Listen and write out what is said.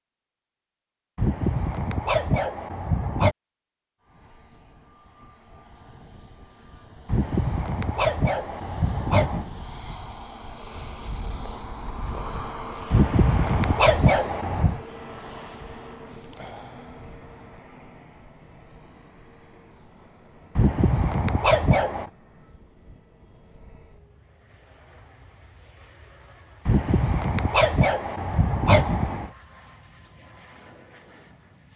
(no speech)